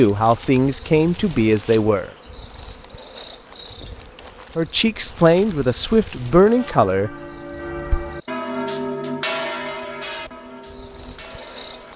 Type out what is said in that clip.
how things came to be as they were. Her cheeks flamed with a swift, burning color,